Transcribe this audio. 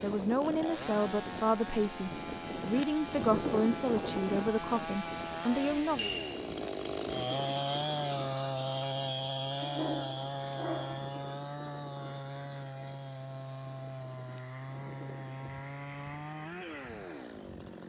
There was no one in the cell but Father Pacy, reading the Gospel in solitude over the coffin, and the young knocked.